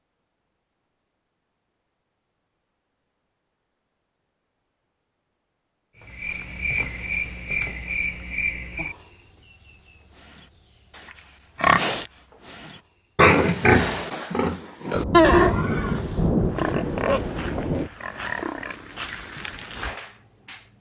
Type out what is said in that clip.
(no speech)